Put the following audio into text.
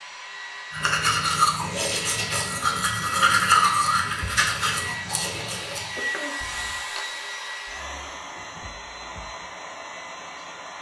(no speech)